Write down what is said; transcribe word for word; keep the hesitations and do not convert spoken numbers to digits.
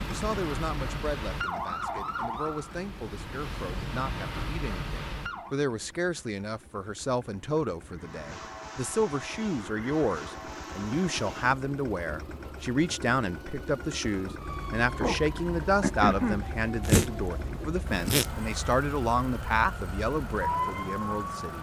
She saw there was not much bread left in the basket, and the girl was thankful the scarecrow did not have to eat anything, for there was scarcely enough for herself and Toto for the day. The silver shoes are yours, and you shall have them to wear. She reached down and picked up the shoes, and after shaking the dust out of them, handed them to Dorothy for the fence, and they started along the path of yellow brick for the Emerald City.